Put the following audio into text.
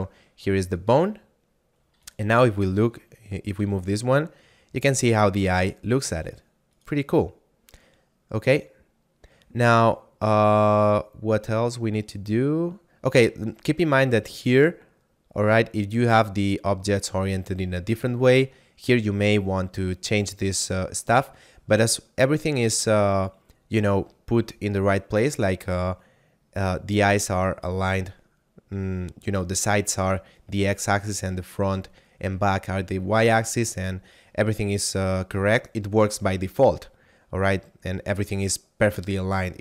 here is the bone. And now if we move this one, you can see how the eye looks at it. Pretty cool. Okay. Now, what else we need to do? Okay, keep in mind that here, all right, if you have the objects oriented in a different way, here you may want to change this stuff. But as everything is, you know, put in the right place, like the eyes are aligned, you know, the sides are the x-axis and the front and back are the y-axis, and everything is correct, it works by default, all right, and everything is perfectly aligned.